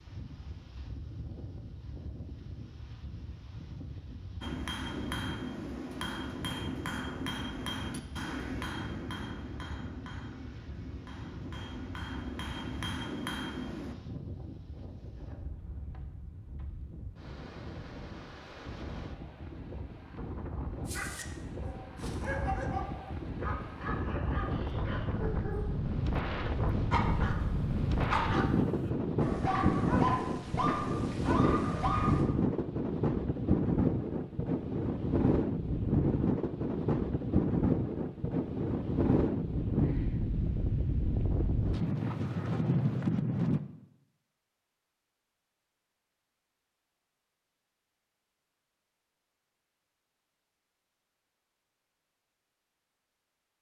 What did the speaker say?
(no speech)